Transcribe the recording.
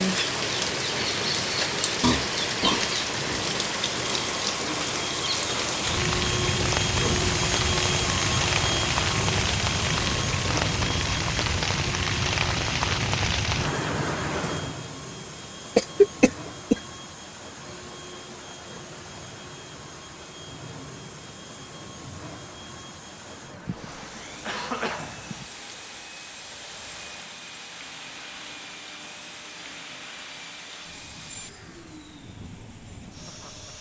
(no speech)